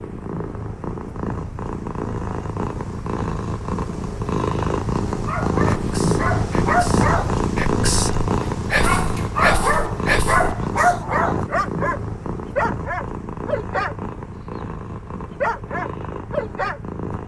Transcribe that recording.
(no speech)